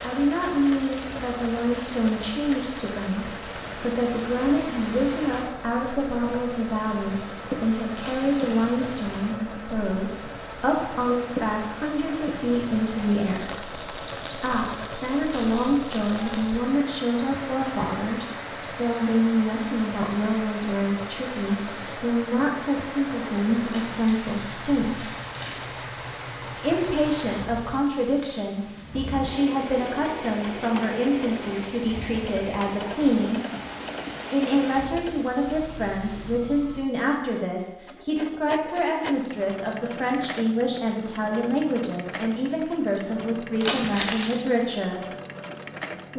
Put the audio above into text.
I do not mean that the limestone changed to granite, but that the granite had risen up out of the bottom of the valley, and had carried the limestone, I suppose, up on its back hundreds of feet into the air. Ah, that is a long story, and one that shows our forefathers, though they knew nothing about railroads or electricity, were not such simpletons as some folks think. Impatient of contradiction, because she had been accustomed from her infancy to be treated as a queen, in a letter to one of his friends, written soon after this, he describes her as mistress of the French, English, and Italian languages, and even conversant with Greek and Latin literature.